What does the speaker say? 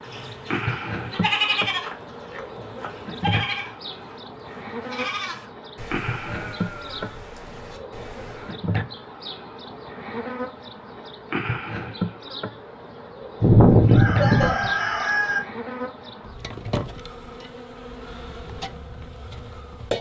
(no speech)